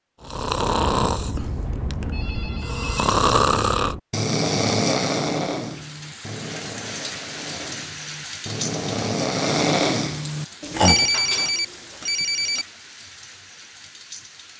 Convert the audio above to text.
(no speech)